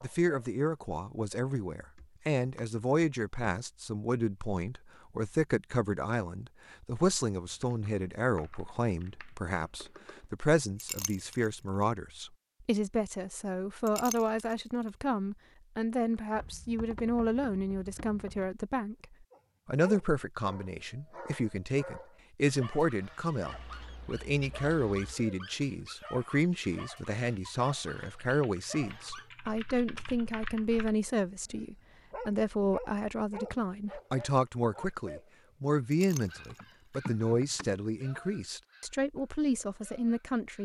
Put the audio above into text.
The fear of the Iroquois was everywhere, and as the voyager passed some wooded point or thicket-covered island, the whistling of a stone-headed arrow proclaimed, perhaps, the presence of these fierce marauders. "It is better so, for otherwise I should not have come, and then perhaps you would have been all alone in your discomfiture at the bank." Another perfect combination, if you can take it, is imported Kummel, with any caraway seeded cheese, or cream cheese with a handy saucer of caraway seeds. "I don't think I can be of any service to you, and therefore I had rather decline." I talked more quickly, more vehemently, but the noise steadily increased. "Straight or police officer in the country